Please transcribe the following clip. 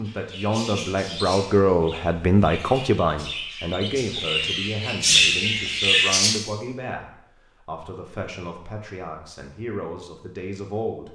That yonder black-browed girl had been thy concubine, and I gave her to be a handmaiden to serve round the Bois Guilbert, after the fashion of patriarchs and heroes of the days of old.